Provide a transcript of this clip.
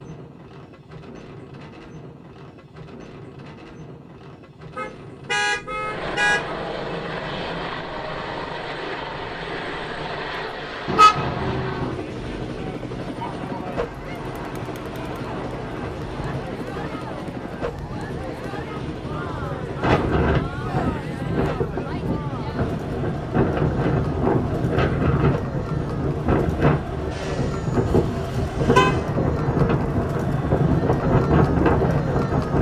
(no speech)